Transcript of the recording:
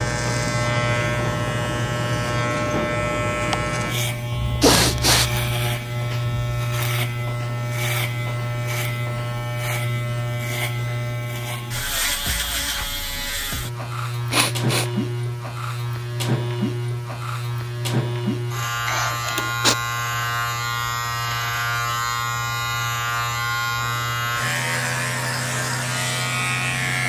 (no speech)